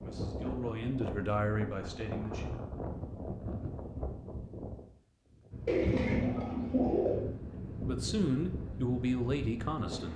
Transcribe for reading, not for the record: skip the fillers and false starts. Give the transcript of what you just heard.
Mrs. Gilroy ended her diary by stating that she But soon, you will be Lady Coniston.